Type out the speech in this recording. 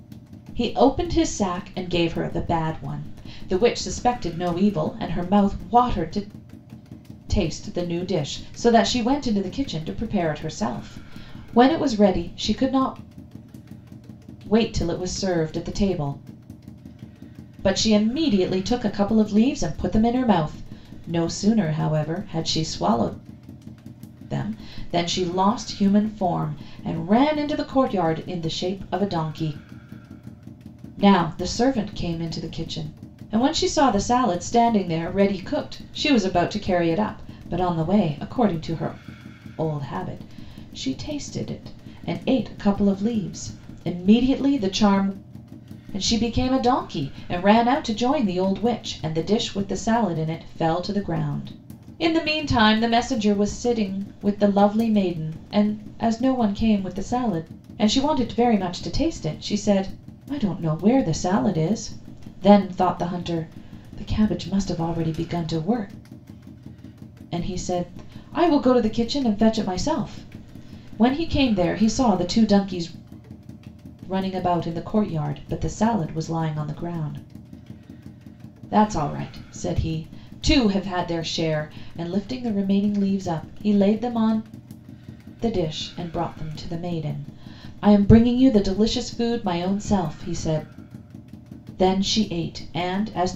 He opened his sack and gave her the bad one. The witch suspected no evil, and her mouth watered to taste the new dish, so that she went into the kitchen to prepare it herself. When it was ready, she could not wait till it was served at the table, but she immediately took a couple of leaves and put them in her mouth. No sooner, however, had she swallowed them than she lost human form and ran into the courtyard in the shape of a donkey. Now the servant came into the kitchen, and when she saw the salad standing there ready cooked, she was about to carry it up, but on the way, according to her old habit, she tasted it and ate a couple of leaves. Immediately the charm, and she became a donkey and ran out to join the old witch, and the dish with the salad in it fell to the ground. In the meantime the messenger was sitting with the lovely maiden, and as no one came with the salad, and she wanted very much to taste it, she said, "I don't know where the salad is." Then thought the hunter, "The cabbage must have already begun to work," and he said, "I will go to the kitchen and fetch it myself." When he came there he saw the two donkeys running about in the courtyard, but the salad was lying on the ground. "That's all right," said he. "Two have had their share," and lifting the remaining leaves up, he laid them on the dish and brought them to the maiden. "I am bringing you the delicious food my own self," he said. Then she ate, and, as